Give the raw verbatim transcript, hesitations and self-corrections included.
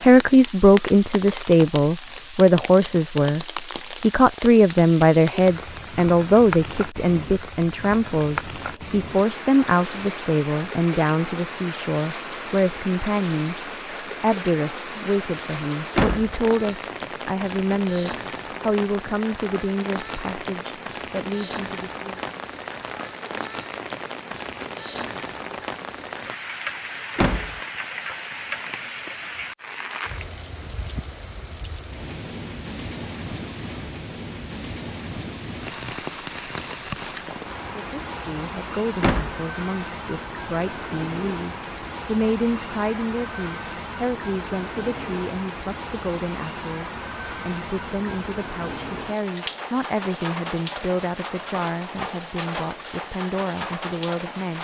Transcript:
Heracles broke into the stable where the horses were. He caught three of them by their heads, and although they kicked and bit and trampled, he forced them out of the stable and down to the seashore, where his companion, Abderus, waited for him. What you told us, I have remembered, how you will come to the dangerous passage that leads into the sea. Had golden apples amongst its bright green leaves. The maidens cried in their grief. Heracles went to the tree and he plucked the golden apples, and he put them into the pouch he carried. Not everything had been spilled out of the jar that had been brought with Pandora into the world of men.